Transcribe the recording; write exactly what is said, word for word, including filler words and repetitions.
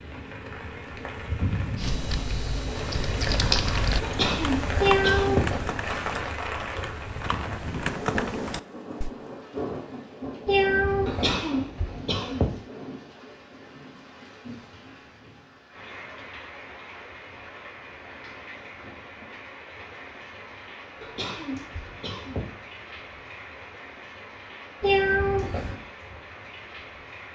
Meow. Meow. Meow.